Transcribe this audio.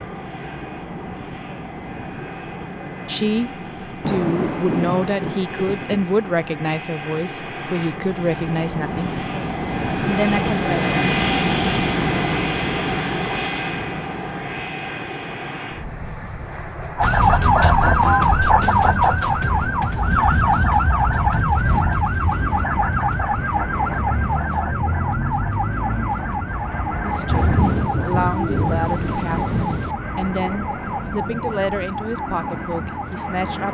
She, too, would know that he could and would recognize her voice where he could recognize nothing else. And then a cafe. Allowing this letter to pass him, and then, slipping the letter into his pocketbook, he snatched up